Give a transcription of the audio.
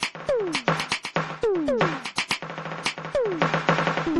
(no speech)